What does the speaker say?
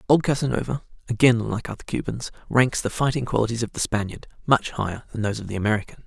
Old Casanova, again like other Cubans, ranks the fighting qualities of the Spaniard much higher than those of the American.